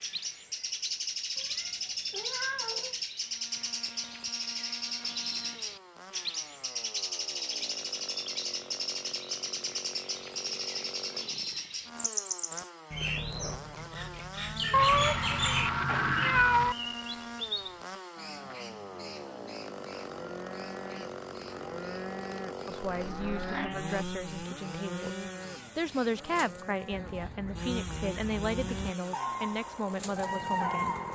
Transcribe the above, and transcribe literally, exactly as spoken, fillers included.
Housewives used to cover dressers and kitchen tables. "There's Mother's cab!" cried Anthea and the Phoenix hid, and they lighted the candles, and next moment Mother was home again.